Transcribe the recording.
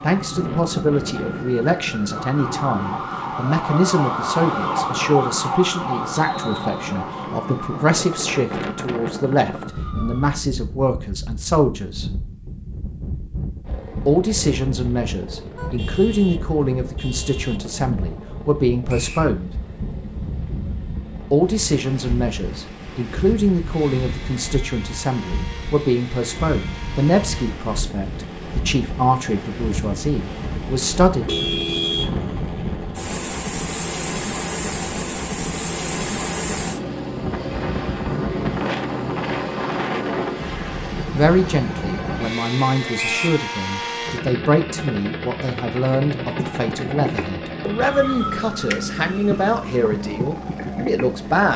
Thanks to the possibility of re-elections at any time, the mechanism of the Soviets assured a sufficiently exact reflection of the progressive shift towards the left in the masses of workers and soldiers. All decisions and measures, including the calling of the Constituent Assembly, were being postponed. All decisions and measures, including the calling of the Constituent Assembly, were being postponed. The Nevsky Prospect, the chief artery of the bourgeoisie, was studied. Very gently, when my mind was assured again, did they break to me what they had learned of the fate of Leatherhead. The Revan cutters hanging about here a deal. It looks bad.